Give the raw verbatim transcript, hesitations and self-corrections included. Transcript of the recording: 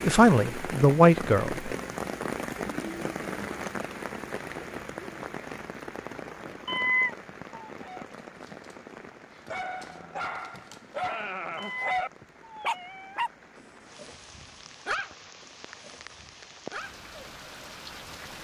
Finally, the white girl.